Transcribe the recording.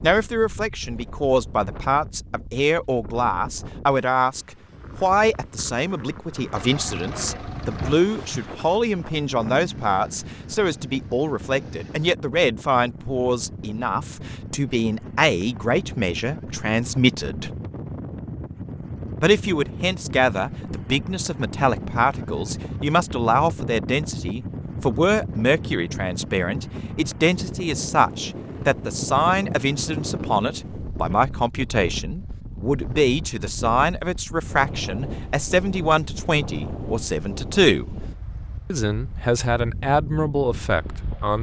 Now, if the reflection be caused by the parts of air or glass, I would ask, why at the same obliquity of incidence, the blue should wholly impinge on those parts so as to be all reflected, and yet the red find pores enough to be in a great measure transmitted. But if you would hence gather the bigness of metallic particles, you must allow for their density, for were mercury transparent, its density is such that the sign of incidence upon it, by my computation, would be to the sign of its refraction as 71:20 or 7:2. Resin has had an admirable effect on